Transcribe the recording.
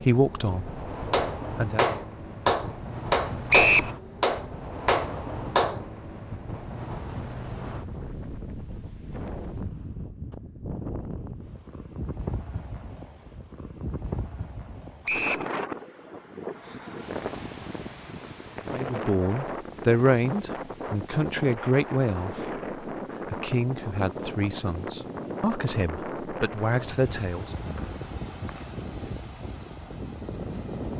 He walked on, and they were born. There reigned, in a country a great way off, a king who had 3 sons. Mark at him, but wagged their tails.